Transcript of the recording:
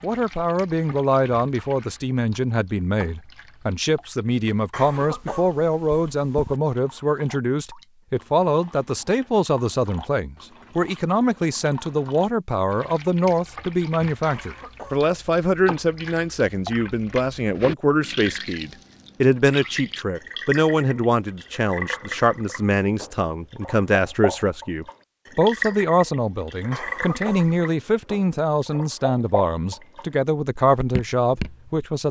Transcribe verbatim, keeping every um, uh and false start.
water power being relied on before the steam engine had been made, and ships the medium of commerce before railroads and locomotives were introduced, it followed that the staples of the Southern Plains were economically sent to the water power of the North to be manufactured. For the last five hundred seventy-nine seconds, you've been blasting at one-quarter space speed. It had been a cheap trick, but no one had wanted to challenge the sharpness of Manning's tongue and come to Asterisk's rescue. Both of the arsenal buildings, containing nearly fifteen thousand stand of arms, together with the carpenter shop, which was a